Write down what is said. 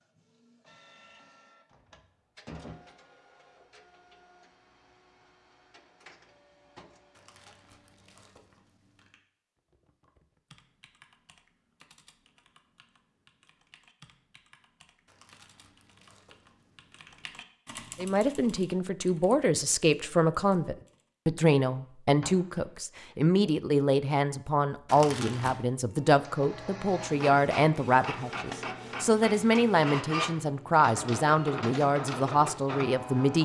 They might have been taken for 2 boarders escaped from a convent. Petrino and 2 cooks immediately laid hands upon all the inhabitants of the Dovecote, the poultry yard, and the rabbit hutches, so that as many lamentations and cries resounded in the yards of the hostelry of the Midi